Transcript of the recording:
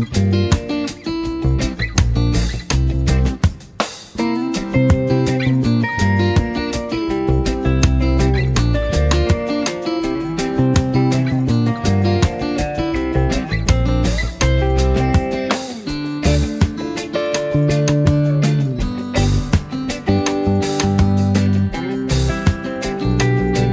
(no speech)